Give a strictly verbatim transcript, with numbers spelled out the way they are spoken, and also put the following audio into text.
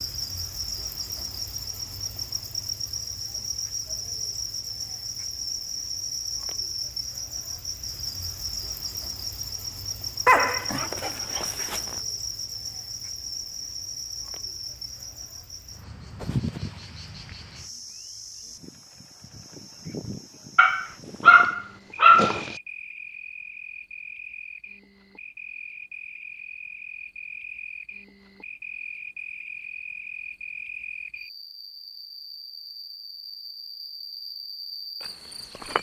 (no speech)